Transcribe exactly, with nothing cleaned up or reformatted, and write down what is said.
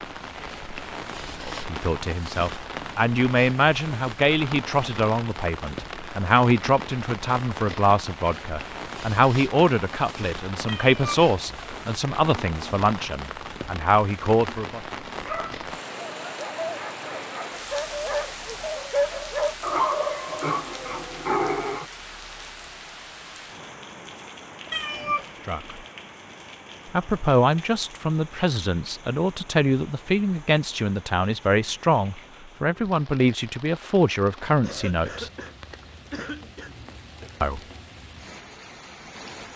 he thought to himself, and you may imagine how gaily he trotted along the pavement, and how he dropped into a tavern for a glass of vodka, and how he ordered a cutlet and some caper sauce and some other things for luncheon, and how he called for a bottle. Struck. Apropos, I'm just from the President's, and ought to tell you that the feeling against you in the town is very strong, for everyone believes you to be a forger of currency notes. Oh.